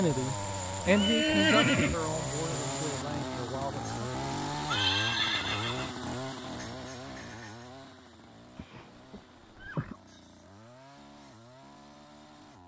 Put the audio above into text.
Kennedy, and he conducted her on board into Atlanta while the